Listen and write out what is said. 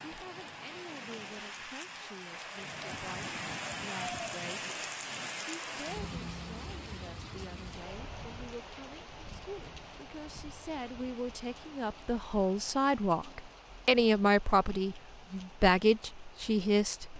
You haven't any idea what a crank she is, Mr. White," laughed Grace. "She scared and scolded us the other day when we were coming from school, because she said we were taking up the whole sidewalk. 'Any of my property, you baggage!' she hissed.